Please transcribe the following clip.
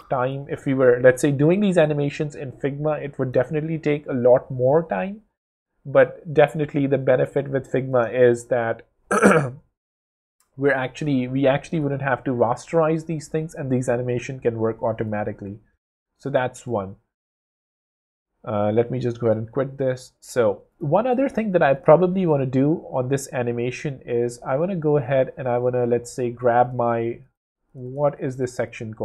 time. If we were, let's say, doing these animations in Figma, it would definitely take a lot more time. But definitely the benefit with Figma is that we actually wouldn't have to rasterize these things, and these animation can work automatically. So that's one. Let me just go ahead and quit this. So one other thing that I probably want to do on this animation is I want to go ahead and I want to, let's say, grab my, what is this section called?